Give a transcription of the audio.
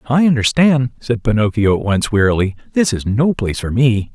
"I understand," said Pinocchio at once wearily. "This is no place for me."